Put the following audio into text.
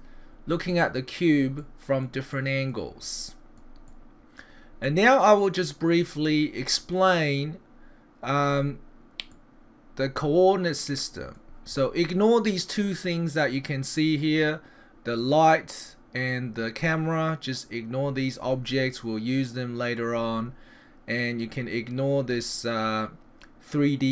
looking at the cube from different angles. And now I will just briefly explain the coordinate system. So ignore these two things that you can see here, the light and the camera. Just ignore these objects, we'll use them later on. And you can ignore this 3D